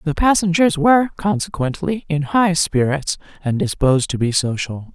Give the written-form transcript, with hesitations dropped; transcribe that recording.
The passengers were, consequently, in high spirits and disposed to be social.